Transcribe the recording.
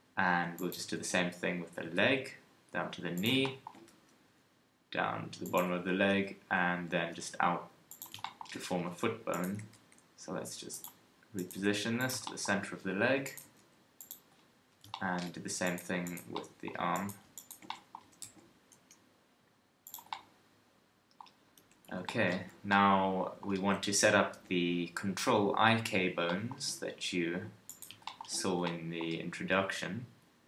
And we'll just do the same thing with the leg, down to the knee, down to the bottom of the leg, and then just out to form a foot bone. So let's just reposition this to the center of the leg, and do the same thing with the arm. Okay, now we want to set up the control IK bones that you saw in the introduction.